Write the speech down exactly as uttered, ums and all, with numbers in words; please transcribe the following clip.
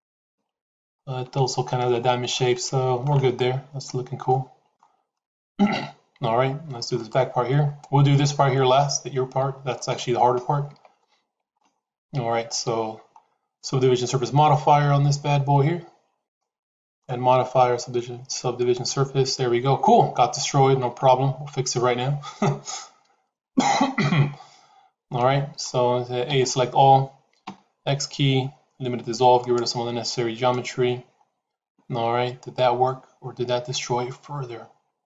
Uh, it also kind of has a diamond shape, so we're good there. That's looking cool. All right, let's do this back part here. We'll do this part here last, the ear part. That's actually the harder part. All right, so subdivision surface modifier on this bad boy here. And modifier subdivision, subdivision surface. There we go. Cool, got destroyed, no problem. We'll fix it right now. All right, so A, select all, X key, limit dissolve, get rid of some of the necessary geometry. All right, did that work or did that destroy it further?